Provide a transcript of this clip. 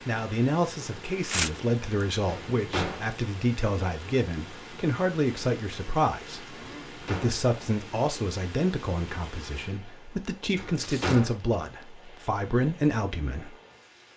Now, the analysis of casing has led to the result which, after the details I have given, can hardly excite your surprise. That this substance also is identical in composition with the chief constituents of blood, fibrin and albumin.